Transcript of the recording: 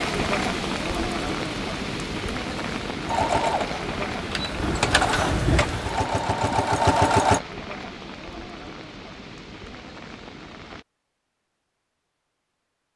(no speech)